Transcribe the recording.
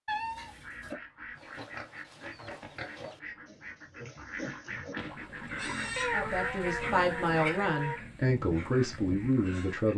After his 5-mile run. Ankle gracefully rooting the treadle.